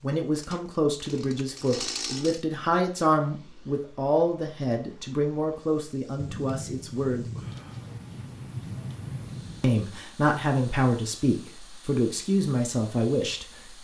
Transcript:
When it was come close to the bridge's foot, it lifted high its arm with all the head to bring more closely unto us its word. Not having power to speak, for to excuse myself I wished,